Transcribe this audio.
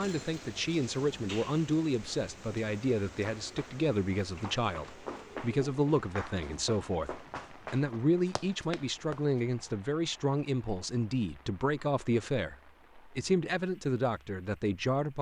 inclined to think that she and Sir Richmond were unduly obsessed by the idea that they had to stick together because of the child, because of the look of the thing, and so forth, and that really each might be struggling against a very strong impulse indeed to break off the affair. It seemed evident to the doctor that they jarred upon